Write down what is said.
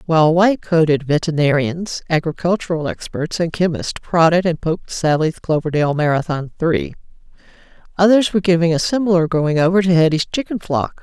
While white-coated veterinarians, agricultural experts, and chemists prodded and poked Sally's Cloverdale Marathon 3, others were giving a similar going over to Hetty's chicken flock.